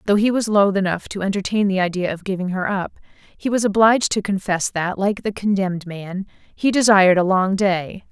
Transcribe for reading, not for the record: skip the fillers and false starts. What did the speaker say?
Though he was loath enough to entertain the idea of giving her up, he was obliged to confess that, like the condemned man, he desired a long day,